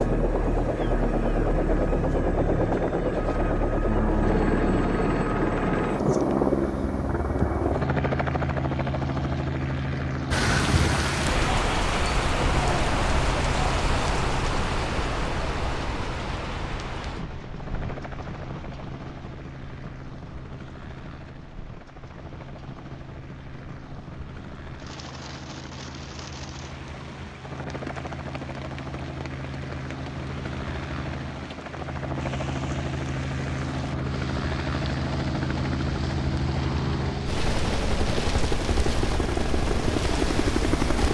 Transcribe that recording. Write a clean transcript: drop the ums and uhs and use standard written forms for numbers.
(no speech)